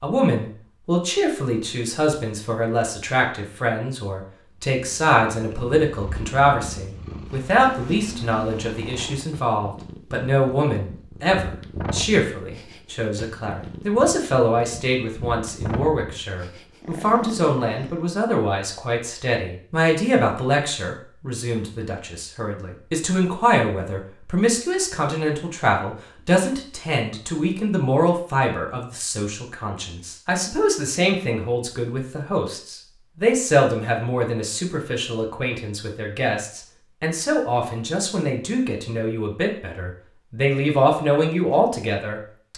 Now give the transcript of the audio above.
A woman will cheerfully choose husbands for her less attractive friends or take sides in a political controversy without the least knowledge of the issues involved. But no woman ever cheerfully chose a cleric. There was a fellow I stayed with once in Warwickshire who farmed his own land but was otherwise quite steady. My idea about the lecture, resumed the Duchess hurriedly, is to inquire whether promiscuous continental travel doesn't tend to weaken the moral fiber of the social conscience. I suppose the same thing holds good with the hosts. They seldom have more than a superficial acquaintance with their guests, and so often just when they do get to know you a bit better, they leave off knowing you altogether.